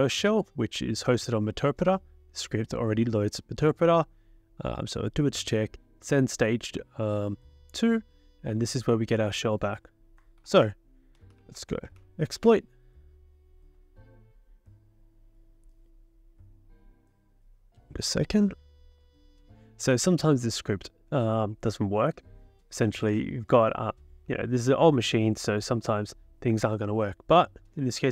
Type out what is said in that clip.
first shell, which is hosted on Meterpreter. The script already loads Meterpreter. So it'll do its check, send stage 2, and this is where we get our shell back. So let's go exploit. A second. So sometimes this script doesn't work. Essentially, you've got this is an old machine, so sometimes things aren't going to work. But in this case,